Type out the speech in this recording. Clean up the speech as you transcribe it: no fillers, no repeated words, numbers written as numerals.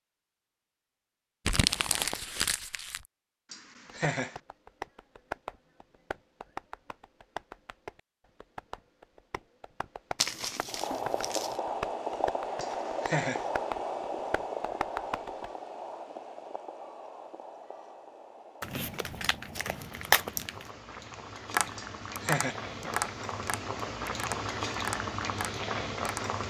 (no speech)